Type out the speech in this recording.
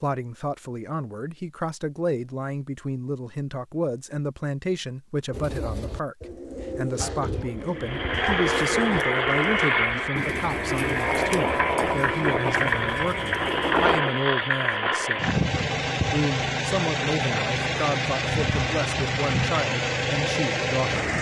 Plodding thoughtfully onward, he crossed a glade lying between Little Hintock Woods and the plantation which abutted on the park, and the spot being open, he was discerned there by Winterbourne from the copse on the next hill, where he and his men were working. "I am an old man," said he, "whom, somewhat late in life, God thought fit to bless with one child, and she a daughter.